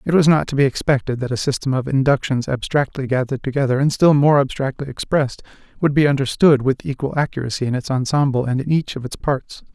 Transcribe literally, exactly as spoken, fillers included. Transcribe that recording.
It was not to be expected that a system of inductions abstractly gathered together and still more abstractly expressed would be understood with equal accuracy in its ensemble and in each of its parts.